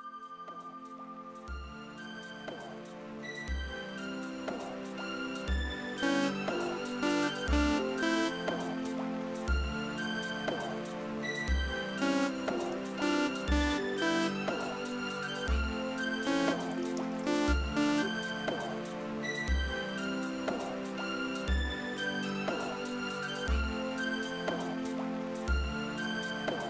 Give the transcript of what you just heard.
(no speech)